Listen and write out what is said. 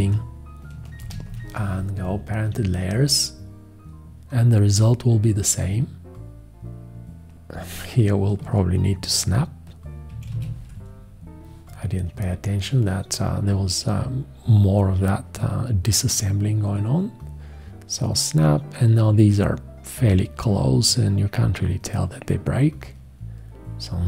and go parented layers, and the result will be the same. Here we'll probably need to snap. I didn't pay attention that there was more of that disassembling going on. So snap, and now these are fairly close and you can't really tell that they break. So